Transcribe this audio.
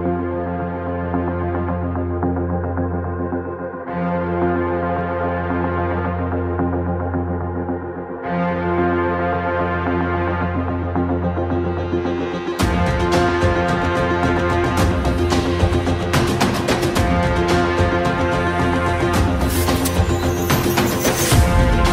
(no speech)